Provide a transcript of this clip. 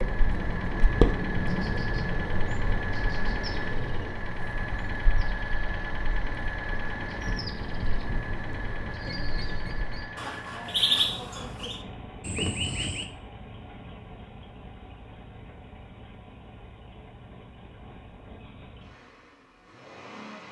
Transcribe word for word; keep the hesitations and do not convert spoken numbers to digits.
(no speech)